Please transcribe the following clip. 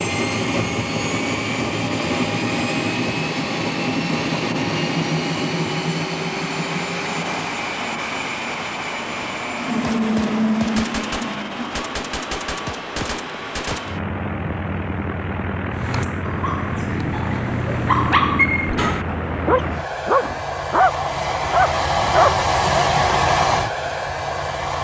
(no speech)